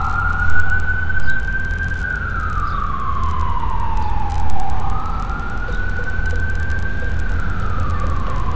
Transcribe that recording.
(no speech)